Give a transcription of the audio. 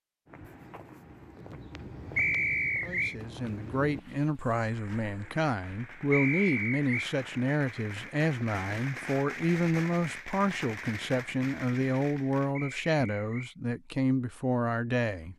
Places in the great enterprise of mankind will need many such narratives as mine for even the most partial conception of the old world of shadows that came before our day.